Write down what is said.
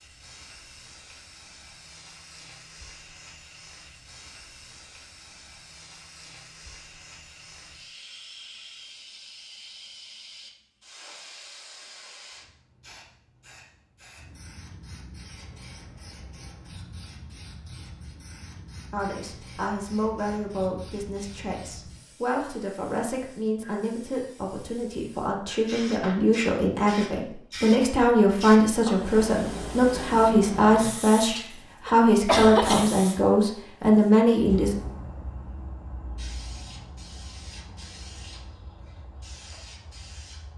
Others are his more valuable business traits. Wealth to the thoracic means unlimited opportunity for achieving the unusual in everything. The next time you find such a person, note how his eyes flash, how his color comes and goes, and the many in this.